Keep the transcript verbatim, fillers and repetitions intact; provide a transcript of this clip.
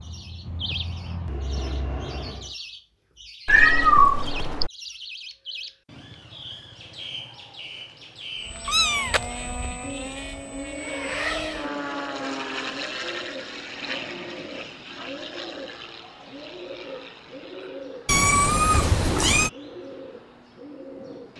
(no speech)